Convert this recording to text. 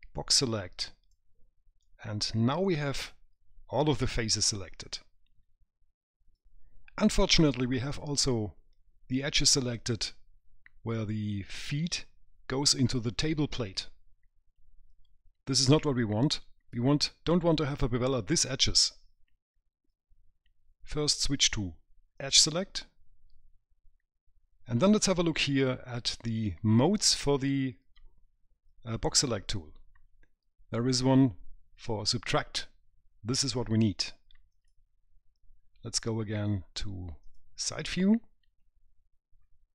box select. And now we have all of the faces selected. Unfortunately, we have also the edges selected where the feed goes into the table plate. This is not what we want. We don't want to have a beveler this edges. First switch to Edge Select. And then let's have a look here at the modes for the box select tool. There is one for subtract. This is what we need. Let's go again to side view.